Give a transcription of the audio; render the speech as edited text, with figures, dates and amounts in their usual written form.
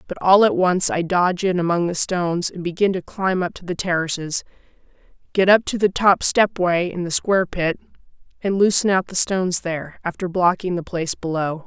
but all at once I dodge in among the stones and begin to climb up to the terraces, get up to the top stepway in the square pit, and loosen out the stones there after blocking the place below.